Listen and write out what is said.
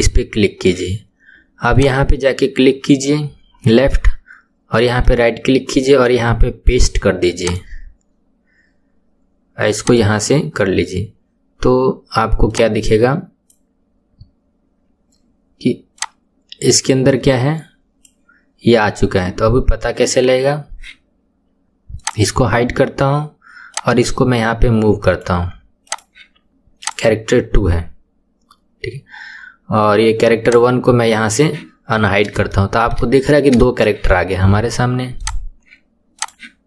इस पर क्लिक कीजिए। अब यहाँ पे जाके क्लिक कीजिए लेफ़्ट और यहाँ पे राइट क्लिक कीजिए और यहाँ पे पेस्ट कर दीजिए। इसको यहाँ से कर लीजिए तो आपको क्या दिखेगा कि इसके अंदर क्या है, ये आ चुका है। तो अभी पता कैसे लगेगा, इसको हाइड करता हूँ और इसको मैं यहाँ पे मूव करता हूँ। कैरेक्टर 2 है, ठीक है, और ये कैरेक्टर 1 को मैं यहाँ से अनहाइड करता हूँ। तो आपको दिख रहा है कि 2 कैरेक्टर आ गए हमारे सामने।